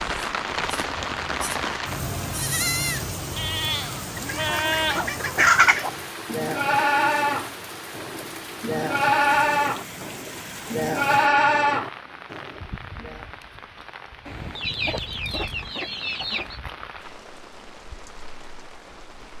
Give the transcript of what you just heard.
(no speech)